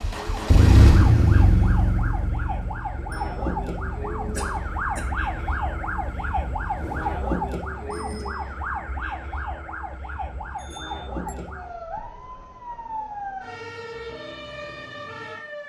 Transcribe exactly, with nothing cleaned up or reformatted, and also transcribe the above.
(no speech)